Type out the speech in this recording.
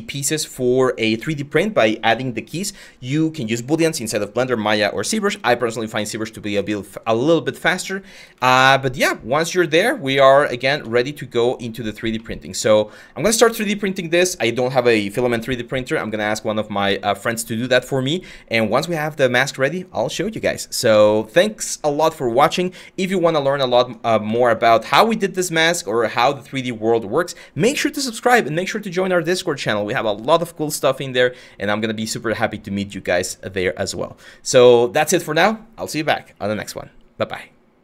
pieces for a 3D print by adding the keys. You can use booleans instead of Blender, Maya, or ZBrush. I personally find ZBrush to be a little bit faster. But yeah, once you're there, we are again ready to go into the 3D printing. So I'm gonna start 3D printing this. I don't have a filament 3D printer. I'm gonna ask one of my friends to do that for me. And once we have the mask ready, I'll show you guys. So thanks a lot for watching. If you want to learn a lot more about how we did this mask or how the 3D world works, make sure to subscribe and make sure to join our Discord channel. We have a lot of cool stuff in there, and I'm gonna be super happy to meet you guys there as well. So that's it for now. I'll see you back on the next one. Bye-bye.